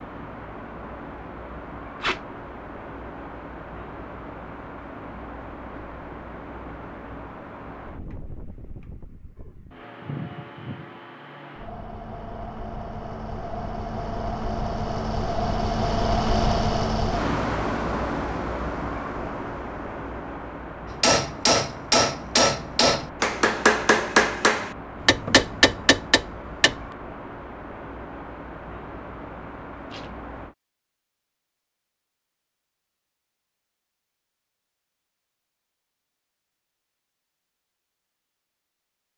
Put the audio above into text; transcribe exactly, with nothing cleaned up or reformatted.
(no speech)